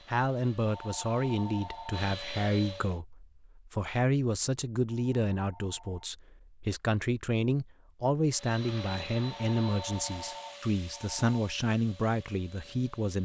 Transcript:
Hal and Bert were sorry indeed to have Harry go, for Harry was such a good leader in outdoor sports, his country training always standing by him in emergencies. Trees, the sun was shining brightly, the heat was